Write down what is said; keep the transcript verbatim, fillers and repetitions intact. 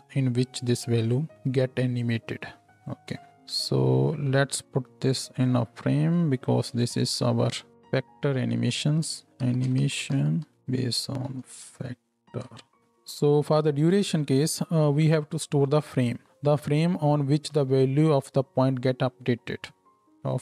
in which this value get animated. Okay, so let's put this in a frame because this is our vector animations, animation based on vector. So for the duration case, uh, we have to store the frame, the frame on which the value of the point get updated, of